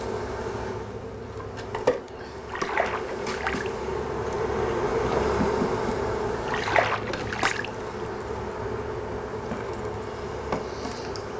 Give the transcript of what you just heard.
(no speech)